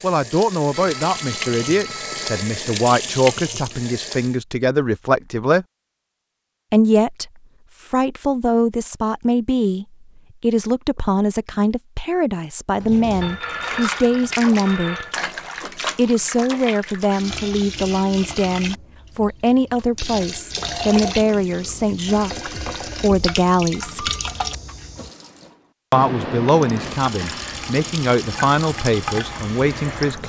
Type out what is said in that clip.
"Well, I don't know about that, Mr. Idiot," said Mr. Whitechoker, tapping his fingers together reflectively. "And yet, frightful though this spot may be, it is looked upon as a kind of paradise by the men whose days are numbered. It is so rare for them to leave the lion's den for any other place than the barriers St. Jacques or the galleys." Bart was below in his cabin, making out the final papers and waiting for his